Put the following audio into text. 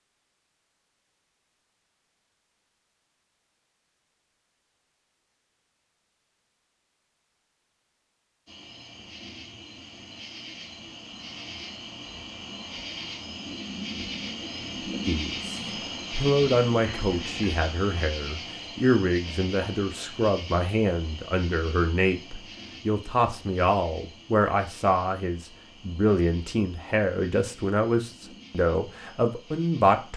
Ease pillowed on my coat she had her hair, earwigs in the heather scrubbed my hand under her nape. You'll toss me all, where I saw his brilliantine hair just when I was of unbought